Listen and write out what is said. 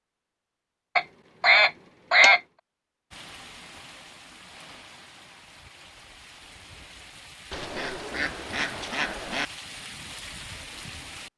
(no speech)